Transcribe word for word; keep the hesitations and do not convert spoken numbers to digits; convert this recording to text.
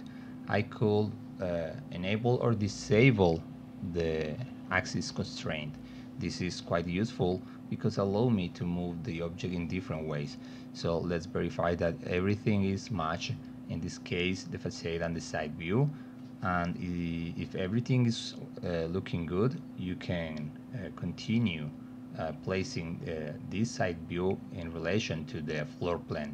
I could uh, enable or disable the axis constraint. This is quite useful because it allows me to move the object in different ways. So let's verify that everything is matched, in this case the facade and the side view, and if everything is uh, looking good, you can uh, continue uh, placing uh, this side view in relation to the floor plan.